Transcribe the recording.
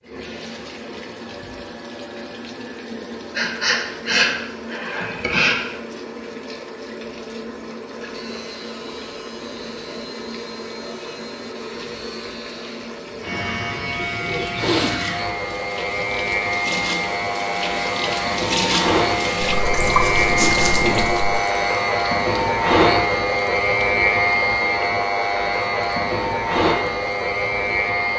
(no speech)